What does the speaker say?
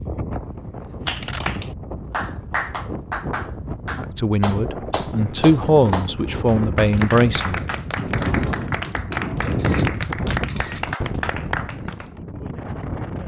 to windward, and two horns which form the bay embracing.